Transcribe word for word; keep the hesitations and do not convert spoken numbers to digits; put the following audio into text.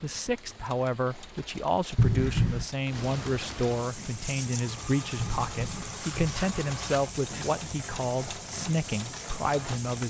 The sixth, however, which he also produced from the same wondrous store contained in his breeches pocket, he contented himself with what he called snicking, deprived him of his